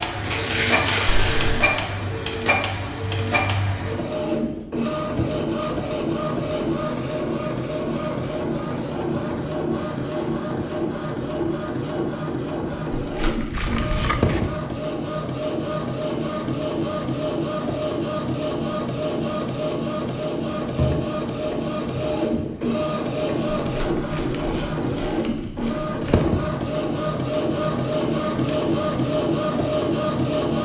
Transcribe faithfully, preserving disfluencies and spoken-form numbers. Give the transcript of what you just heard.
(no speech)